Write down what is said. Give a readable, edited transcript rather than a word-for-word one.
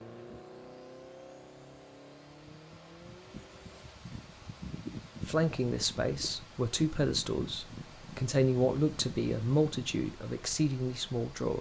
Flanking this space were 2 pedestals containing what looked to be a multitude of exceedingly small drawers.